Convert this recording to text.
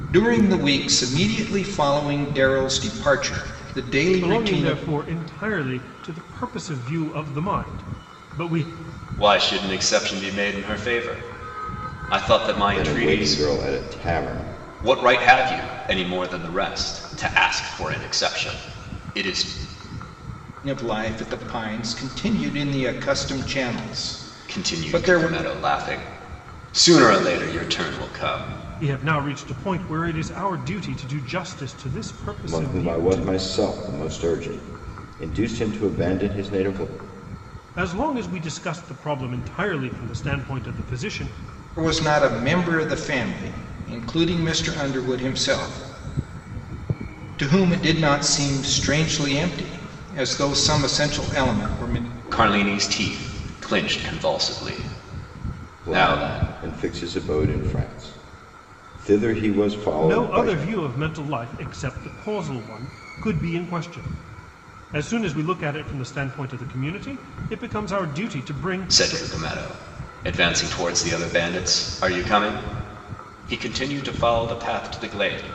During the weeks immediately following Daryl's departure, the daily routine therefore entirely to the purposive view of the mind. But we... Why should an exception be made in her favor? I thought that my entreaties... girl at a tavern. What right have you, any more than the rest, to ask for an exception? It is... of life at the Pines continued in the accustomed channels. Continued but there were... Meadow laughing. Sooner or later your turn will come. We have now reached a point where it is our duty to do justice to this purpose. Among whom I was myself the most urgent, induced him to abandon his native land. As long as we discussed the problem entirely from the standpoint of the physician, there was not a member of the family, including Mr. Underwood himself, to whom it did not seem strangely empty, as though some essential element were missing. Carlini's teeth clenched convulsively. Now then. And fixed his abode in France. Thither he was followed. No other view of mental life, except the causal one, could be in question. As soon as we look at it from the standpoint of the community, it becomes our duty to bring... said Cucumetto, advancing towards the other bandits. Are you coming? He continued to follow the path to the glade.